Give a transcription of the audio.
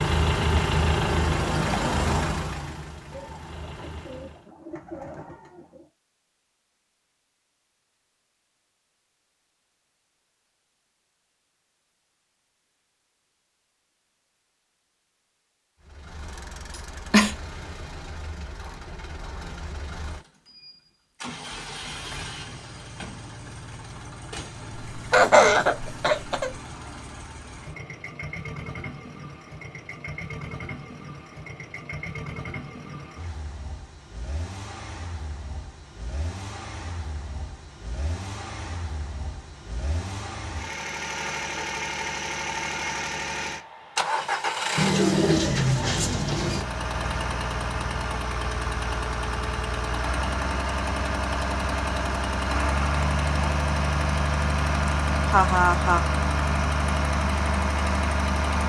Ha ha ha.